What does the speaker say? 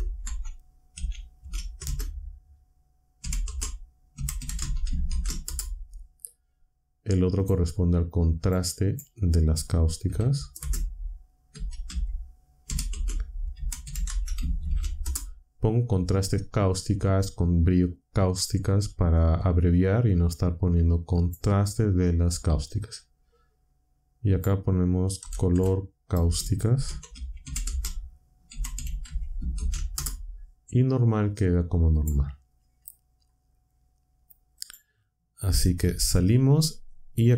El otro corresponde al contraste de las cáusticas. Pongo contraste cáusticas con brillo cáusticas para abreviar y no estar poniendo contraste de las cáusticas. Y acá ponemos color cáusticas. Y normal queda como normal. Así que salimos y